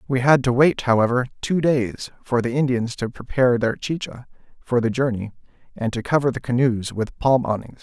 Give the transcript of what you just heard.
We had to wait, however, 2 days for the Indians to prepare their chicha for the journey and to cover the canoes with palm awnings.